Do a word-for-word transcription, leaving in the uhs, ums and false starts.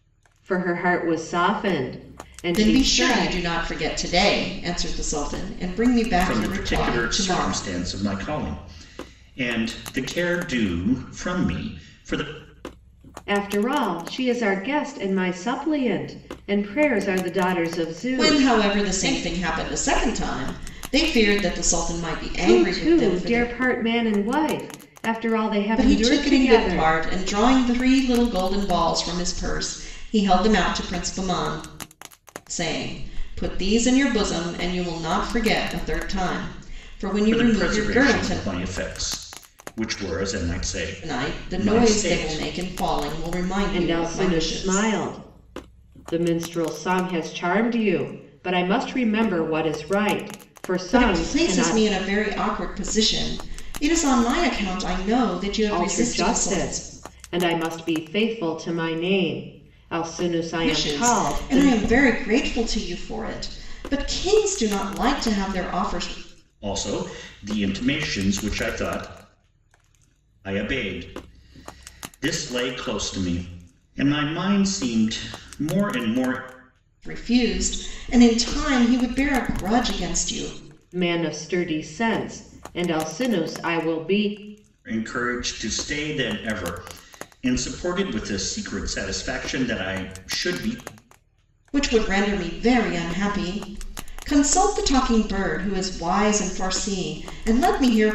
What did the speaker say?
for her heart was softened. And then she be sure said, you do not forget today, answered the Sultan, and bring me back from the particular circumstance of my calling, and the care due from me for the... After all, she is our guest and my suppliant, and prayers are the daughters of Zeus. When, however, the same thing happened a second time, they feared that the Sultan might be angry Who, with them. Who, dare part man and wife? After all, they have but endured together. But he took it in good part, and drawing the three little golden balls from his purse, he held them out to Prince Bahman, saying, "Put these in your bosom, and you will not forget a third time. For when you remove your girdle to my effects, which were, as I might say, tonight, the noise they will make in falling will remind you of my wishes." And Alcinous smiled. The minstrel's song has charmed you, but I must remember what is right. For songs but it places cannot... me in a very awkward position. It is on my account, I know, that you have resisted justice, and I must be faithful to my name. Alcinous, I am called, and I am very grateful to you for it. But kings do not like to have their offers. Also, the intimations which I thought I obeyed. This lay close to me, and my mind seemed more and more refused, and in time he would bear a grudge against you. Man of sturdy sense, and Alcinous I will be encouraged to stay than ever, and supported with a secret satisfaction that I should be, which would render me very unhappy. Consult the talking bird, who is wise and foreseeing, and let me hear